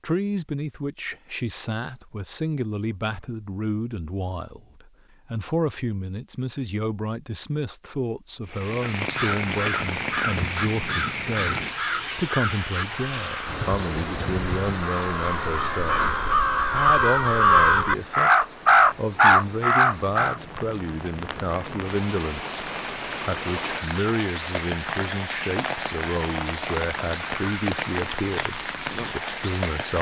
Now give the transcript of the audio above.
Trees beneath which she sat were singularly battered, rude, and wild, and for a few minutes Mrs. Yeobright dismissed thoughts of her own storm-broken and exhausted state to contemplate theirs. Harmony between the unknown and herself had on her mind the effect of the invading bard's prelude in the Castle of Indolence, at which myriads of imprisoned shapes arose where had previously appeared the stillness